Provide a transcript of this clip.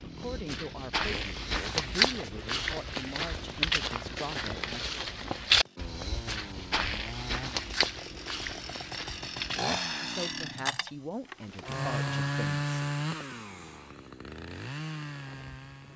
According to our figures, the Billerud ought to march into this province. So perhaps he won't enter the Arch of Venice.